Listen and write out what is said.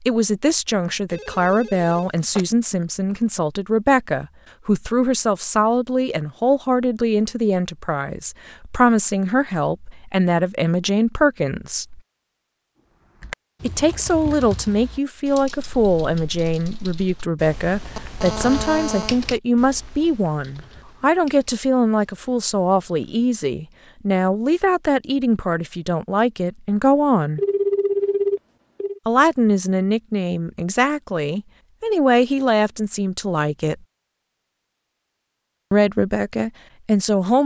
It was at this juncture that Clara Belle and Susan Simpson consulted Rebecca, who threw herself solidly and wholeheartedly into the enterprise, promising her help and that of Emma Jane Perkins. "It takes so little to make you feel like a fool, Emma Jane," rebuked Rebecca, "that sometimes I think that you must be one. I don't get to feeling like a fool so awfully easy. Now, leave out that eating part if you don't like it, and go on." "Aladdin isn't a nickname, exactly. Anyway, he laughed and seemed to like it," read Rebecca, "and so home